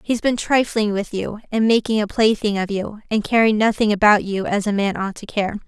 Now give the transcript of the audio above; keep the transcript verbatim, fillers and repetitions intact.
He's been trifling with you and making a plaything of you and caring nothing about you as a man ought to care.